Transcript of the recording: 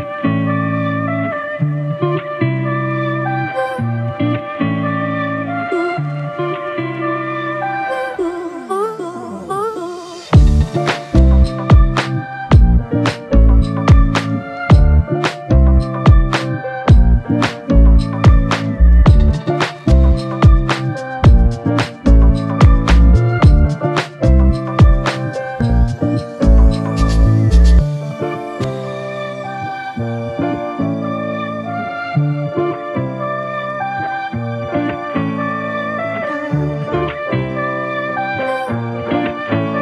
(no speech)